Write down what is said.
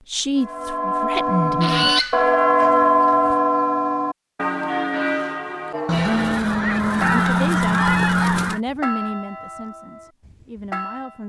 She threatened me. In today's episode, whenever Minnie met The Simpsons, even a mile from